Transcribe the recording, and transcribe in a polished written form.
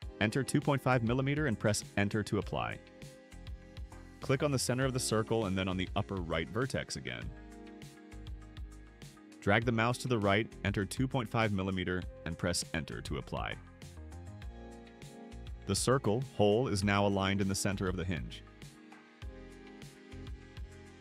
Enter 2.5 mm and press Enter to apply. Click on the center of the circle and then on the upper right vertex again. Drag the mouse to the right, enter 2.5 mm, and press Enter to apply. The circle hole is now aligned in the center of the hinge.